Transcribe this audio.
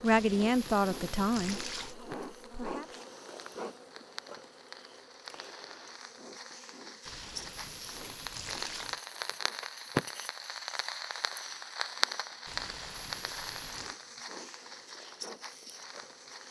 Raggedy Ann thought at the time.